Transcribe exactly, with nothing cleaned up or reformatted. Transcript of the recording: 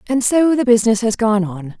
And so the business has gone on.